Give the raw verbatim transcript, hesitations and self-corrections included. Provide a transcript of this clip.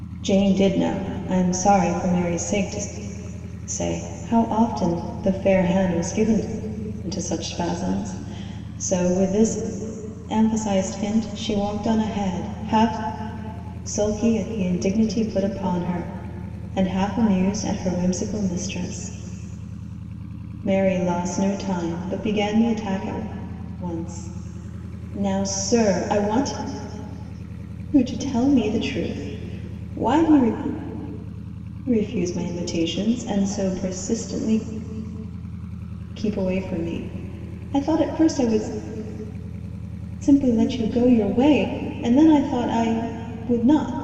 Jane did know. I am sorry for Mary's sake to say how often the fair hand was given into such spasms. So with this emphasized hint, she walked on ahead, half sulky at the indignity put upon her, and half amused at her whimsical mistress. Mary lost no time, but began the attack at once. Now, sir, I want you to tell me the truth. Why do you re refuse my invitations and so persistently keep away from me? I thought at first I would simply let you go your way, and then I thought I would not.